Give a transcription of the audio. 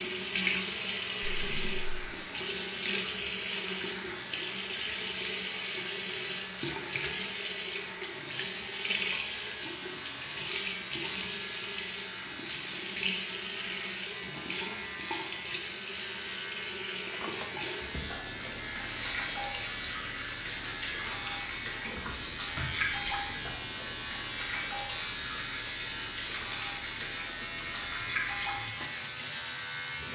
(no speech)